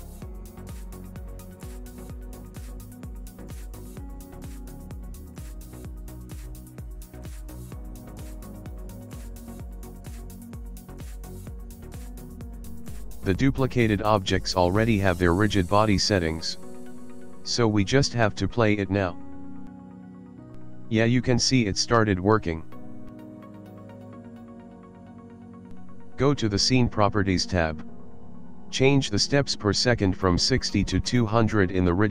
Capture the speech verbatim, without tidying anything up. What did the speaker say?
The duplicated objects already have their rigid body settings, so we just have to play it now. Yeah, you can see it started working. Go to the Scene Properties tab. Change the steps per second from sixty to two hundred in the rigid